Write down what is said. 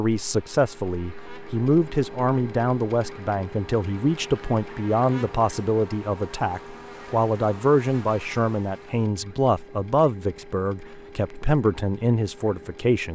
successfully, he moved his army down the west bank until he reached a point beyond the possibility of attack, while a diversion by Sherman at Haines' Bluff above Vicksburg kept Pemberton in his fortifications.